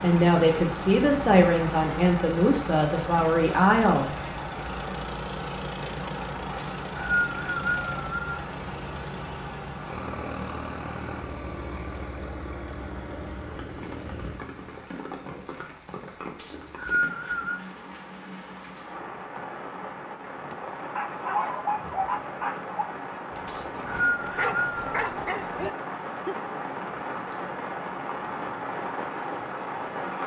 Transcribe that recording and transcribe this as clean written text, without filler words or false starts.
And now they could see the sirens on Anthamusa, the Flowery Isle.